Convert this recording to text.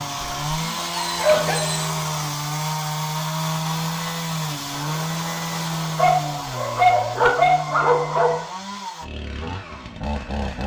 (no speech)